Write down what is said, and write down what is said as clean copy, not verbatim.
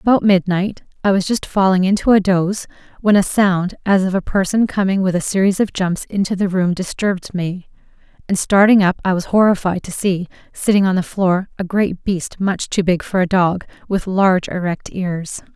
About midnight, I was just falling into a doze when a sound as of a person coming with a series of jumps into the room disturbed me, and starting up I was horrified to see, sitting on the floor, a great beast much too big for a dog, with large erect ears.